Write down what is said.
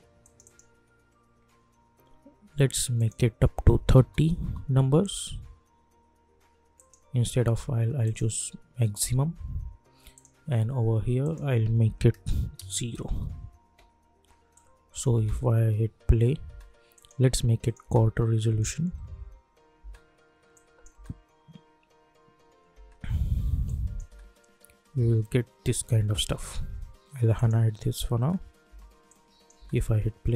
Let's make it up to 30 numbers. Instead of I'll choose maximum, and over here I'll make it 0. So if I hit play, let's make it quarter resolution. We will get this kind of stuff. I'll hide this for now. If I hit play,